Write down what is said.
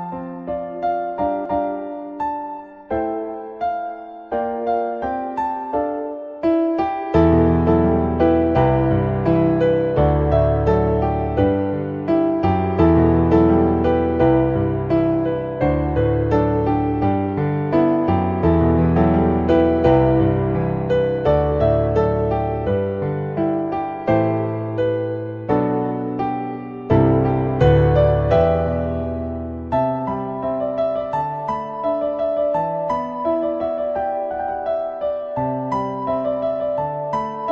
(no speech)